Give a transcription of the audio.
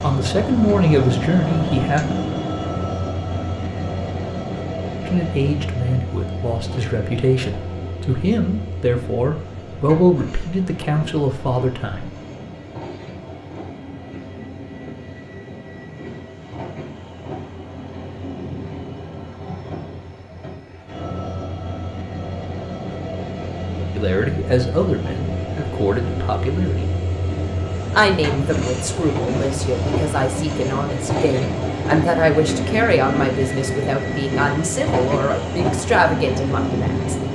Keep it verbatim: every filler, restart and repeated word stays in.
On the second morning of his journey, he happened to an aged man who had lost his reputation. To him, therefore, Bobo repeated the counsel of Father Time. As other men have courted popularity. I named them with scruple, monsieur, because I seek an honest gain, and that I wish to carry on my business without being uncivil or extravagant in my demands.